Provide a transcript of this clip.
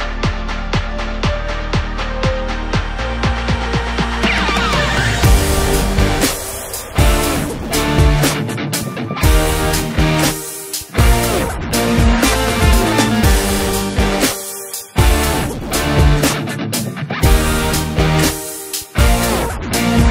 (no speech)